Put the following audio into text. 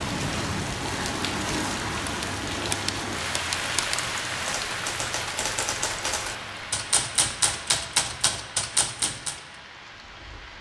(no speech)